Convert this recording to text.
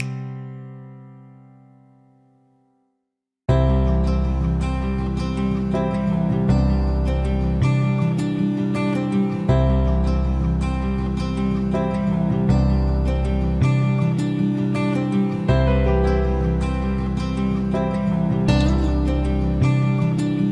(no speech)